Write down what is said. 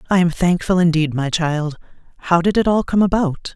I am thankful indeed, my child. How did it all come about?